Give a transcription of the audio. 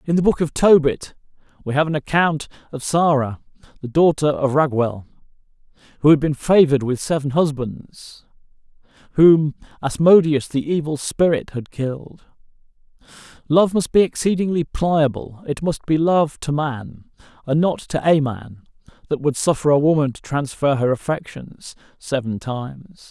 In the book of Tobit, we have an account of Sarah, the daughter of Raguel, who had been favoured with 7 husbands, whom Asmodeus the evil spirit had killed. Love must be exceedingly pliable. It must be love to man, and not to a man, that would suffer a woman to transfer her affections 7 times.